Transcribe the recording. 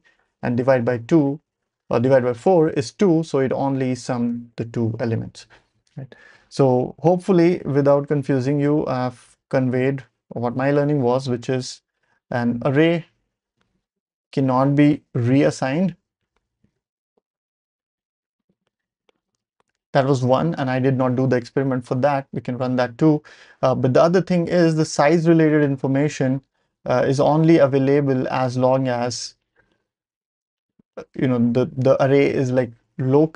and divide by 2 or divide by 4 is 2, so it only sums the 2 elements, right? So hopefully, without confusing you, I've conveyed what my learning was, which is an array cannot be reassigned. That was one, and I did not do the experiment for that. We can run that too. But the other thing is the size related information is only available as long as the array is like